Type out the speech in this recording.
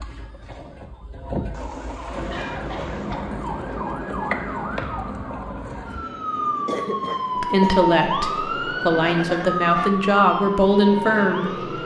Intellect. The lines of the mouth and jaw were bold and firm.